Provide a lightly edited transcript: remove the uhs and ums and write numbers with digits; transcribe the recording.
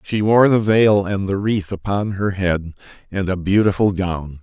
She wore the veil and the wreath upon her head, and a beautiful gown.